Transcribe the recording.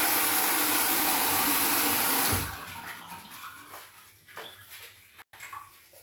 (no speech)